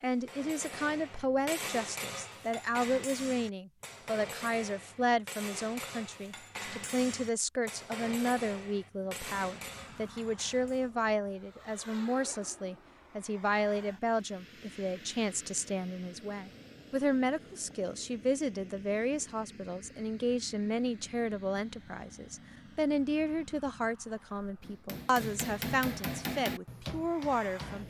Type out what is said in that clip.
and it is a kind of poetic justice that Albert was reigning, while the Kaiser fled from his own country to cling to the skirts of another weak little power that he would surely have violated as remorselessly as he violated Belgium if it had chanced to stand in his way. With her medical skill, she visited the various hospitals and engaged in many charitable enterprises that endeared her to the hearts of the common people. Plazas have fountains fed with pure water from